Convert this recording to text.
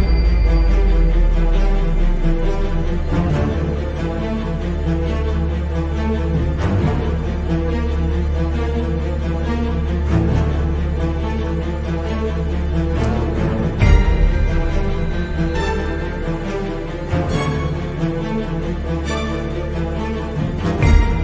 (no speech)